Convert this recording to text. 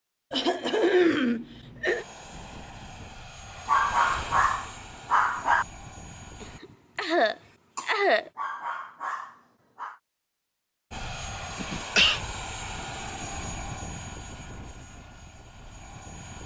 (no speech)